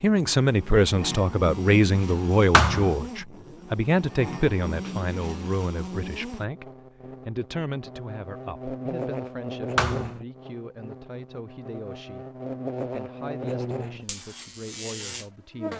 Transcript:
Hearing so many persons talk about raising the Royal George, I began to take pity on that fine old ruin of British plank, and determined to have her up. It had been the friendship between Rikyū and the Taito Hideyoshi, and high the estimation in which the great warrior held the Tiwa.